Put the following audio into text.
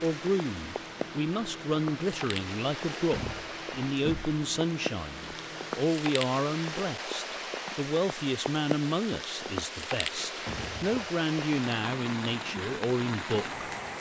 or groom, we must run glittering like a brook in the open sunshine, or we are unblessed. The wealthiest man among us is the best. No grandeur now in nature or in book,